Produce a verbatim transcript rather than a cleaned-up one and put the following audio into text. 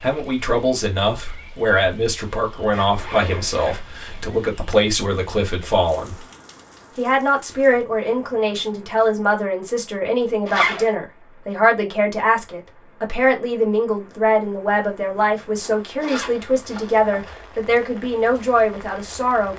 Haven't we troubles enough whereat Mister Parker went off by himself to look at the place where the cliff had fallen? He had not spirit or inclination to tell his mother and sister anything about the dinner. They hardly cared to ask it. Apparently the mingled thread in the web of their life was so curiously twisted together that there could be no joy without a sorrow